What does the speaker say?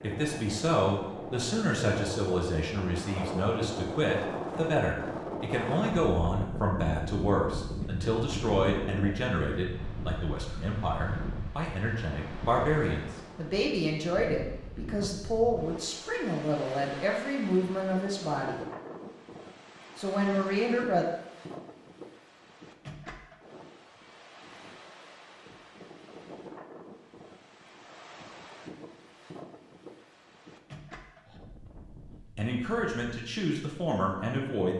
If this be so, the sooner such a civilization receives notice to quit, the better. It can only go on from bad to worse, until destroyed and regenerated, like the Western Empire, by energetic barbarians. The baby enjoyed it, because the pole would spring a little at every movement of his body. So when Marie and her brother... and encouragement to choose the former and avoid